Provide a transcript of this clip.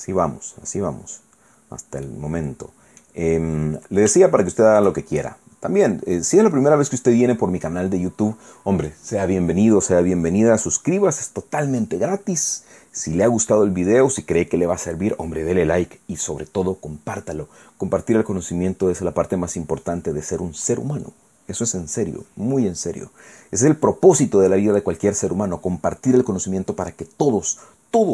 Así vamos, hasta el momento. Le decía para que usted haga lo que quiera. También, si es la primera vez que usted viene por mi canal de YouTube, hombre, sea bienvenido, sea bienvenida, suscríbase, es totalmente gratis. Si le ha gustado el video, si cree que le va a servir, hombre, dele like y sobre todo compártalo. Compartir el conocimiento es la parte más importante de ser un ser humano. Eso es en serio, muy en serio. Ese es el propósito de la vida de cualquier ser humano, compartir el conocimiento para que todos